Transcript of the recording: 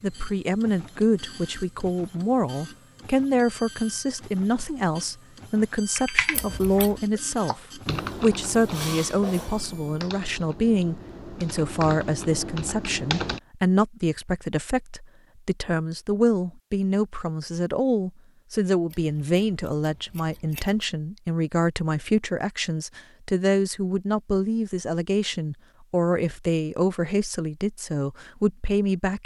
The preeminent good which we call moral can therefore consist in nothing else than the conception of law in itself, which certainly is only possible in a rational being, insofar as this conception, and not the expected effect, determines the will, being no promises at all, since it would be in vain to allege my intention in regard to my future actions to those who would not believe this allegation, or if they over hastily did so, would pay me back